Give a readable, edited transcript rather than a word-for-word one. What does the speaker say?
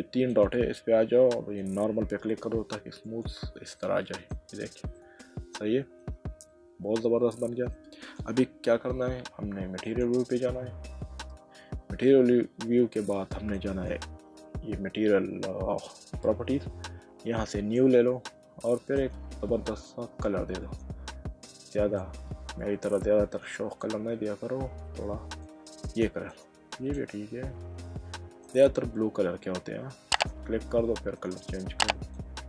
3 dot है, इस पर आ जाओ। अब ये नॉर्मल पे क्लिक करो ताकि स्मूथ इस तरह आ जाए। देखिए सही है, बहुत ज़बरदस्त बन गया। अभी क्या करना है, हमने मटेरियल व्यू पे जाना है। मटेरियल व्यू के बाद हमने जाना है ये मटेरियल प्रॉपर्टीज़, यहाँ से न्यू ले लो और फिर एक ज़बरदस्त सा कलर दे दो। ज़्यादा मेरी तरह ज़्यादातर शौक कलर नहीं दिया करो, थोड़ा ये कलर, ये भी ठीक है। ज़्यादातर ब्लू कलर के होते हैं। क्लिक कर दो, फिर कलर चेंज कर दो।